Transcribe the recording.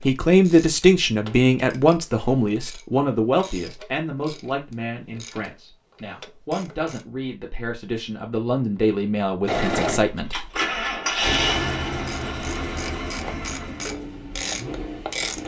He claimed the distinction of being at once the homeliest, one of the wealthiest, and the most liked man in France. Now, one doesn't read the Paris edition of the London Daily Mail with its excitement.